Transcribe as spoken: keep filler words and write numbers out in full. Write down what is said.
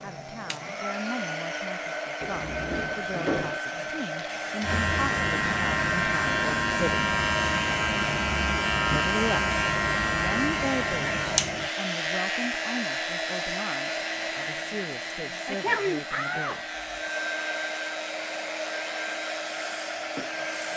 Out of town, there are many more chances for trouble if the girl is past sixteen than can possibly be found inside the Golden City. Nevertheless, many very brave men, and were welcomed almost with open arms by the serious-faced servant who opened the door.